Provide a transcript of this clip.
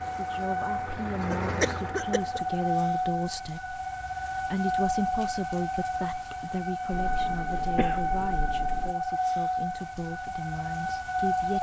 We drove up here marvellously close together on the doorstep, and it was impossible but that the recollection of the day of the riot should force itself into both their minds, give yet